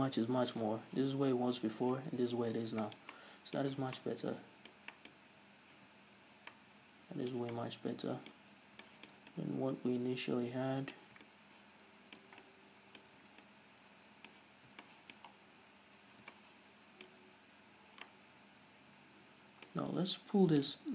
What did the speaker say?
is much more. This is where it was before, and this is where it is now. So that is much better. That is way much better than what we initially had. Now let's pull this.